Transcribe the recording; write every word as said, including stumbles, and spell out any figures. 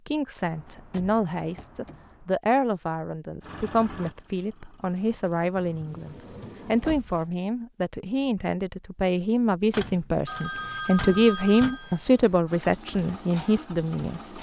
King sent, in all haste, the Earl of Arundel to compliment Philip on his arrival in England, and to inform him that he intended to pay him a visit in person, and to give him a suitable reception in his dominions.